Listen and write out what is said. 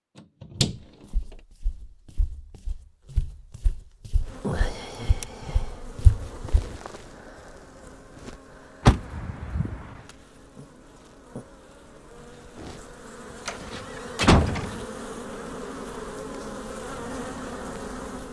(no speech)